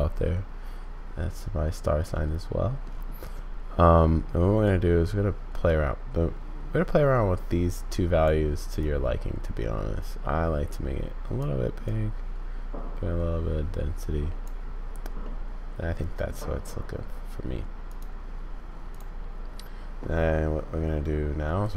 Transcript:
out there. That's my star sign as well. And what we're going to do is we're going to play around. But we're going to play around with these two values to your liking, to be honest. I like to make it a little bit big, get a little bit of density. And I think that's what's looking for me. And what we're going to do now is